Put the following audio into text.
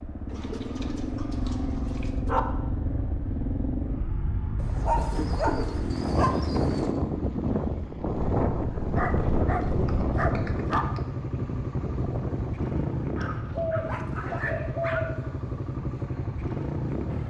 (no speech)